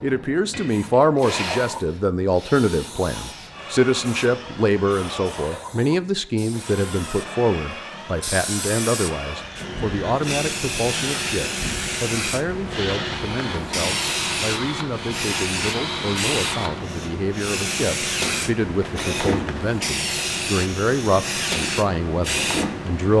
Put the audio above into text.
It appears to me far more suggestive than the alternative plan. Citizenship, labor, and so forth. Many of the schemes that have been put forward, by patent and otherwise, for the automatic propulsion of ships have entirely failed to commend themselves by reason of their taking little or no account of the behavior of a ship fitted with the proposed invention during very rough and trying weather, and drew